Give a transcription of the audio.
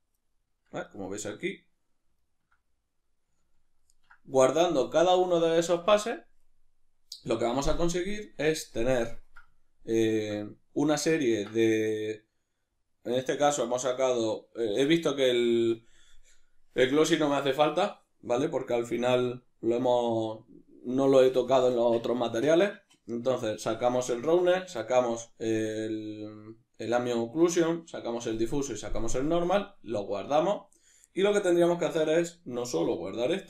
¿Vale? Como veis aquí. Guardando cada uno de esos pases, lo que vamos a conseguir es tener una serie de... En este caso hemos sacado... he visto que el glossy no me hace falta, ¿vale? Porque al final no lo he tocado en los otros materiales. Entonces sacamos el roughness, sacamos el ambient occlusion, sacamos el difuso y sacamos el normal, lo guardamos. Y lo que tendríamos que hacer es no solo guardar esto,